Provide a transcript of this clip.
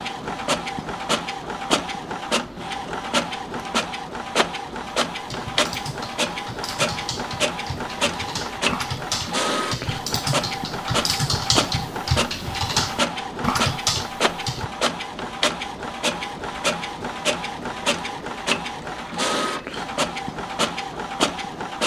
(no speech)